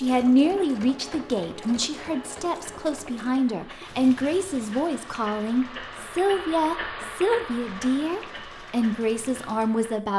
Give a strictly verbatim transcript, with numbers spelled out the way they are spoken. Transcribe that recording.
She had nearly reached the gate when she heard steps close behind her and Grace's voice calling, "Sylvia, Sylvia, dear." And Grace's arm was about